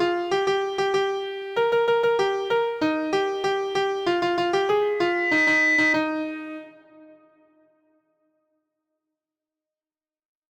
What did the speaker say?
(no speech)